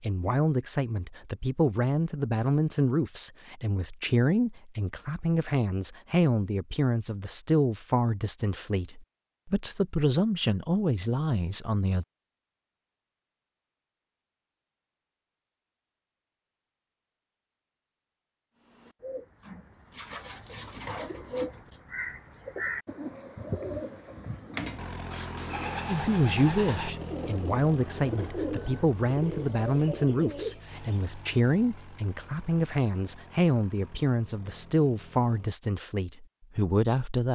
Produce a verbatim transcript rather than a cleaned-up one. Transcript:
In wild excitement the people ran to the battlements and roofs, and with cheering and clapping of hands hailed the appearance of the still far distant fleet. But the presumption always lies on the other Do as you wish. In wild excitement the people ran to the battlements and roofs, and with cheering and clapping of hands hailed the appearance of the still far distant fleet. Who would after that